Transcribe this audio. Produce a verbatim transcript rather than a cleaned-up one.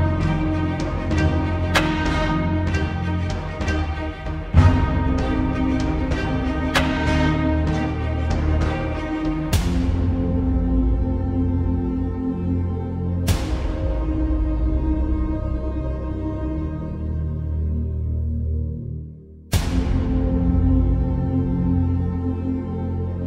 (no speech)